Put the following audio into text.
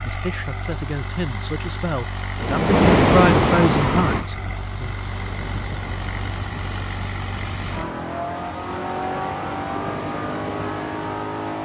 But Hysh hath set against him such a spell, that after he hath cried 1,000 times,